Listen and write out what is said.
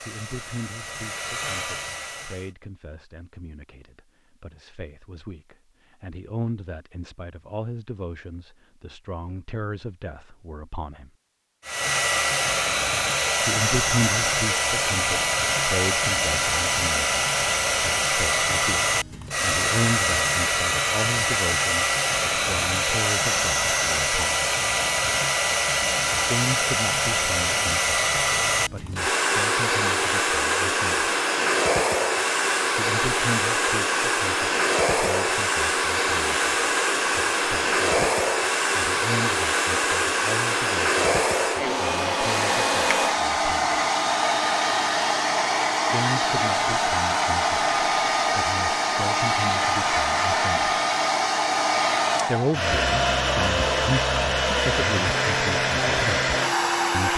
He entertained his peaceful comforts, prayed, confessed, and communicated, but his faith was weak, and he owned that, in spite of all his devotions, the strong terrors of death were upon him. He entertained his peaceful comforts, prayed, confessed, and communicated, but his faith was weak, and he owned that, in spite of all his devotions, the strong terrors of death were upon him. James could not be punished himself, but he must still continue to defend his neighbor. He entertained his peaceful comforts, prayed, confessed, and communicated, but his faith was weak, and he owned that, in spite of all his devotions, the strong terrors of death were upon him. James could not be punished himself, but he must still continue to defend his neighbor. Their old boy, if it was complete and